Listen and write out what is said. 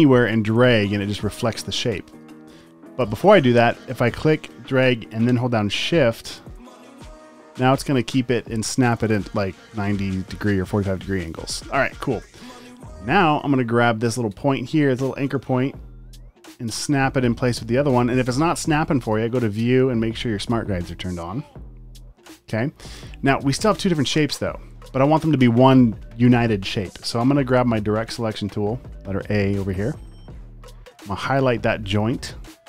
anywhere and drag, and it just reflects the shape. But before I do that, if I click, drag, and then hold down Shift, now it's going to keep it and snap it in like 90 degree or 45 degree angles. All right, cool. Now I'm going to grab this little point here, this little anchor point, and snap it in place with the other one. And if it's not snapping for you, go to View and make sure your smart guides are turned on. Okay. Now we still have two different shapes though, but I want them to be one united shape. So I'm going to grab my direct selection tool, letter A over here. I'm going to highlight that joint